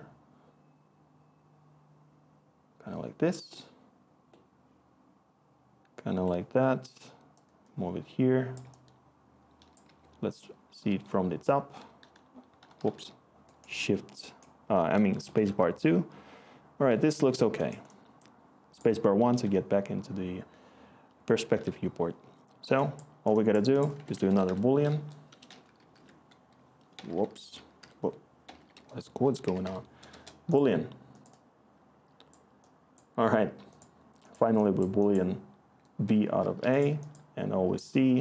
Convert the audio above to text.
kind of like this, kind of like that. Move it here. Let's see it from the top. Whoops, spacebar 2. All right, this looks okay. Spacebar 1 to get back into the perspective viewport. So all we gotta do is do another Boolean. Whoops, what's going on? Boolean. All right, finally we Boolean B out of A, and always C